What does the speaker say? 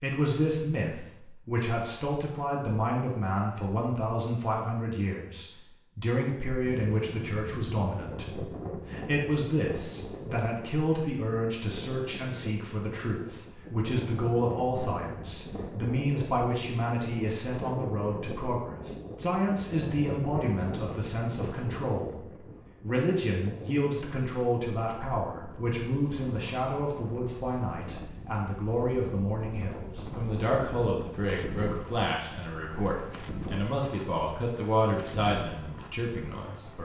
It was this myth which had stultified the mind of man for 1,500 years, during the period in which the Church was dominant. It was this that had killed the urge to search and seek for the truth, which is the goal of all science, the means by which humanity is set on the road to progress. Science is the embodiment of the sense of control. Religion yields the control to that power, which moves in the shadow of the woods by night and the glory of the morning hills. From the dark hull of the brig broke a flash and a report, and a musket ball cut the water beside them with a chirping noise.